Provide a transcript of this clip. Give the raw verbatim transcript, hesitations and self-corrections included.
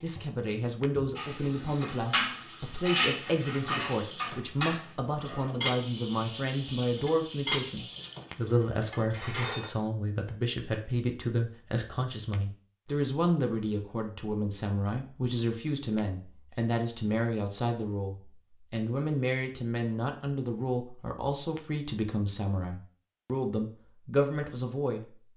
This cabaret has windows opening upon the place, a place of exit into the court, which must abut upon the gardens of my friend by a door of communication. The little esquire protested solemnly that the bishop had paid it to them as conscience money. There is one liberty accorded to women samurai which is refused to men, and that is to marry outside the rule. And women married to men not under the rule are also free to become samurai. Ruled them, government was a void.